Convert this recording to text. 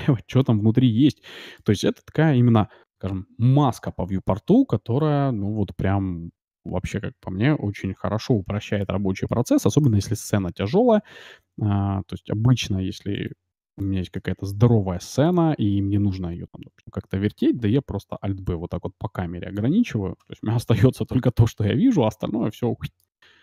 что там внутри есть. То есть это такая именно, скажем, маска по вьюпорту, которая, ну вот прям вообще, как по мне, очень хорошо упрощает рабочий процесс, особенно если сцена тяжелая. То есть обычно, если у меня есть какая-то здоровая сцена, и мне нужно ее там как-то вертеть, да я просто Alt-B вот так вот по камере ограничиваю. То есть у меня остается только то, что я вижу, а остальное все